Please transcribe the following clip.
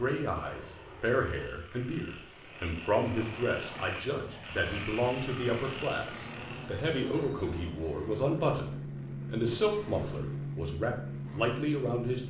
gray eyes, fair hair, and beard, and from his dress I judged that he belonged to the upper class. The heavy overcoat he wore was unbuttoned, and the silk muffler was wrapped lightly around his